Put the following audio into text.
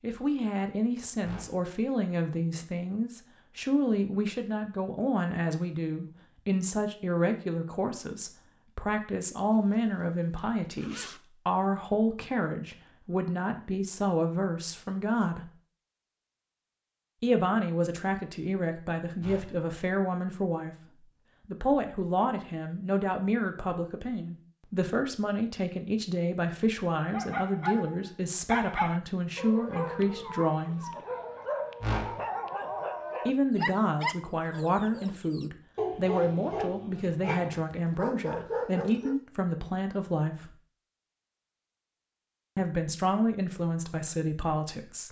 If we had any sense or feeling of these things, surely we should not go on as we do, in such irregular courses, practise all manner of impieties, our whole carriage would not be so averse from God. Eabani was attracted to Erech by the gift of a fair woman for wife. The poet who lauded him no doubt mirrored public opinion. The first money taken each day by fishwives and other dealers is spat upon to ensure increased drawings. Even the gods required water and food. They were immortal because they had drunk ambrosia, and eaten from the plant of life. Have been strongly influenced by city politics.